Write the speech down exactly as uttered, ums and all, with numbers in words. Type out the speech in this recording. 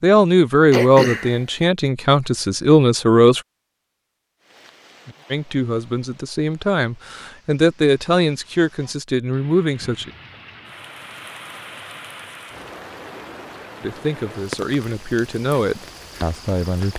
They all knew very well that the enchanting countess's illness arose from having two husbands at the same time, and that the Italian's cure consisted in removing such to think of this or even appear to know it. Ask five hundred.